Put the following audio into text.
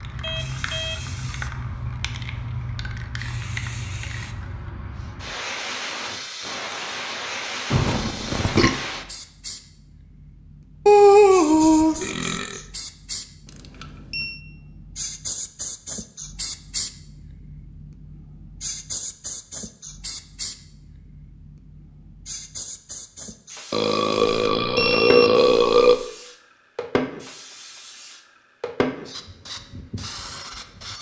(no speech)